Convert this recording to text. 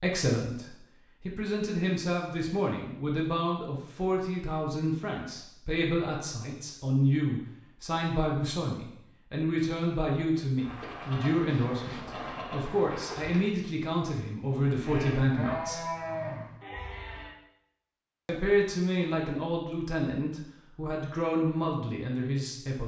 "Excellent. He presented himself this morning with a bond of 40,000 francs, payable at sight on you, signed by Busoni, and returned by you to me, with your endorsement. Of course, I immediately counted him over the 40 banknotes. He appeared to me like an old lieutenant who had grown muddly under his epaulettes.